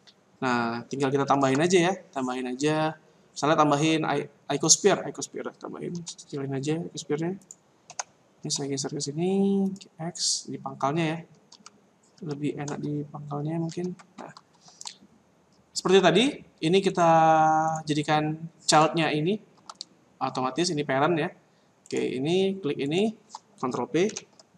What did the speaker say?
Nah, tinggal kita tambahin aja ya. Misalnya tambahin icosphere, tambahin, kecilin aja icosphere-nya. Ini saya geser ke sini, X di pangkalnya ya. Lebih enak di pangkalnya mungkin. Nah, seperti tadi, ini kita jadikan child-nya ini otomatis ini parent ya. Oke, ini klik ini, Ctrl P.